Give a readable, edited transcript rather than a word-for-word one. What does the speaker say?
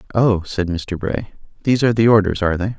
"Oh," said Mr. Bray. "These are the orders, are they?"